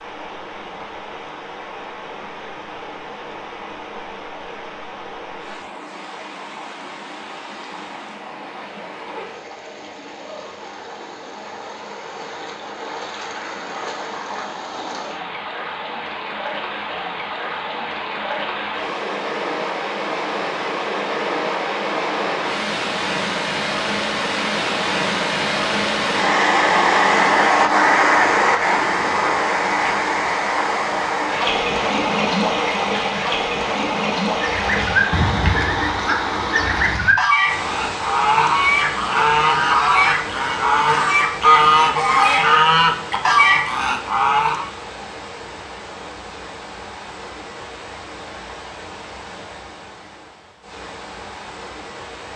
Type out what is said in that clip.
(no speech)